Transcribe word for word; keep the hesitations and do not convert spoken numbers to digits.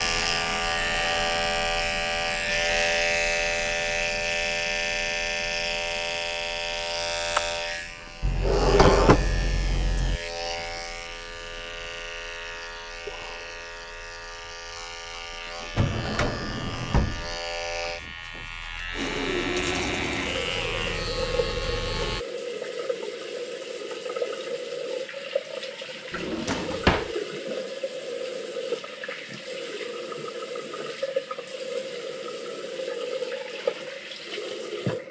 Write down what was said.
(no speech)